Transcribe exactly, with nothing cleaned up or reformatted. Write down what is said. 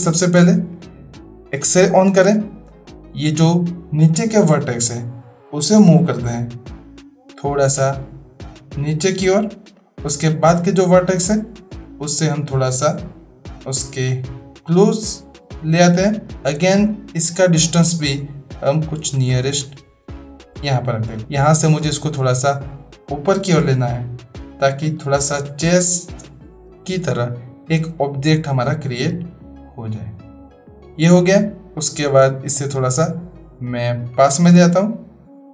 सबसे पहले x ray on करें, ये जो नीचे के वर्टेक्स है उसे मूव करते हैं थोड़ा सा नीचे की ओर, उसके बाद के जो वर्टेक्स है उससे हम थोड़ा सा उसके क्लोज ले आते हैं। अगेन इसका डिस्टेंस भी हम कुछ नियरेस्ट यहाँ पर रखते हैं। यहाँ से मुझे इसको थोड़ा सा ऊपर की ओर लेना है ताकि थोड़ा सा चेस्ट की तरह एक ऑब्जेक्ट हमारा क्रिएट हो जाए। ये हो गया। उसके बाद इससे थोड़ा सा मैं पास में ले आता हूँ